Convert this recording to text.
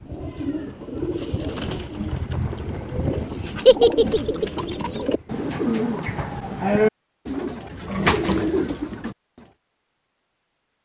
(no speech)